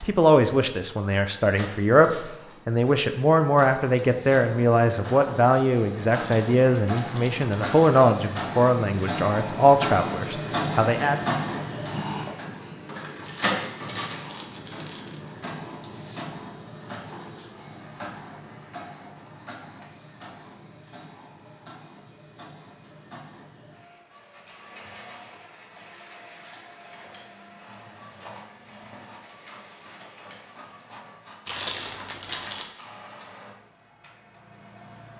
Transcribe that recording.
People always wish this when they are starting for Europe, and they wish it more and more after they get there and realize of what value exact ideas and information and a fuller knowledge of a foreign language are to all travelers, how they add...